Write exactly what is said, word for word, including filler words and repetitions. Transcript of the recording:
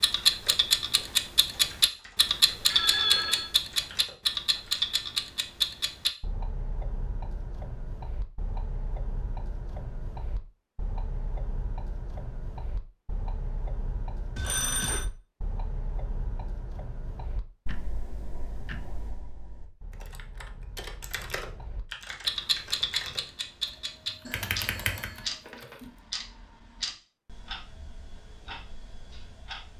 (no speech)